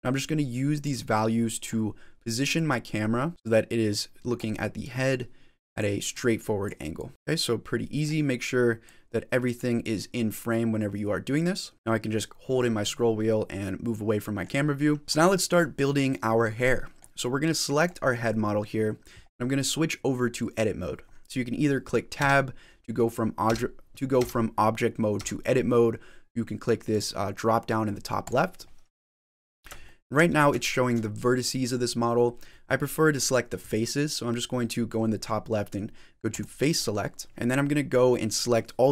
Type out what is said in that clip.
I'm just going to use these values to position my camera so that it is looking at the head at a straightforward angle. Okay, so pretty easy. Make sure that everything is in frame whenever you are doing this. Now I can just hold in my scroll wheel and move away from my camera view. So now let's start building our hair. So we're going to select our head model here. And I'm going to switch over to edit mode. So you can either click tab to go from object mode to edit mode. You can click this drop down in the top left. Right now it's showing the vertices of this model. I prefer to select the faces. So I'm just going to go in the top left and go to face select. And then I'm going to go and select all